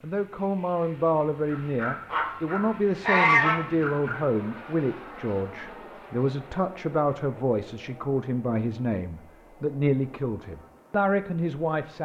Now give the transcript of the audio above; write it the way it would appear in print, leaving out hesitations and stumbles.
And though Colmar and Basle are very near, it will not be the same as in the dear old home, will it, George? There was a touch about her voice as she called him by his name that nearly killed him. Alaric and his wife